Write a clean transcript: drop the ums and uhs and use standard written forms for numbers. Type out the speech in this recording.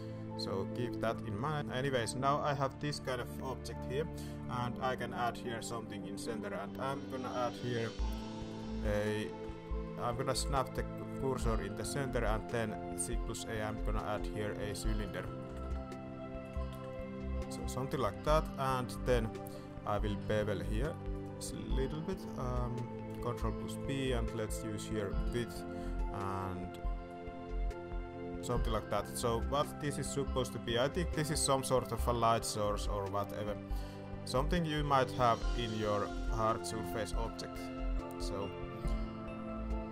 So keep that in mind. Anyways, now I have this kind of object here, and I can add here something in center, and I'm gonna add here I'm gonna snap the cursor in the center, and then C+A, I'm gonna add here a cylinder. So something like that, and then I will bevel here a little bit. Ctrl+B, and let's use here width and something like that. So what this is supposed to be, I think this is some sort of a light source or whatever. Something you might have in your hard surface object. So